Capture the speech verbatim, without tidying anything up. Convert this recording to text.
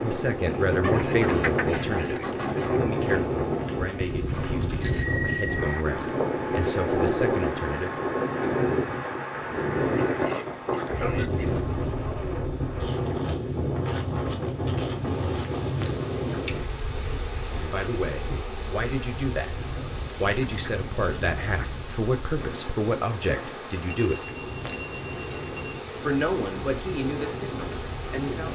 A second, rather more favorable alternative. Let me careful, or I may get confused again. My head's going round. And so for the second alternative... By the way, why did you do that? Why did you set apart that hack? For what purpose? For what object did you do it? For no one but he knew the signal, and without